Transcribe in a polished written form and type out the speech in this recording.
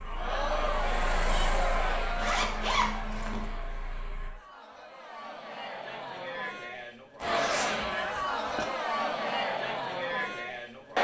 (no speech)